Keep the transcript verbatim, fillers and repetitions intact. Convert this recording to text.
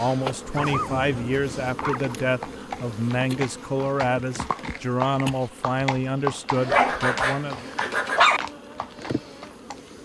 Almost twenty-five years after the death of Mangus Coloradus, Geronimo finally understood that one of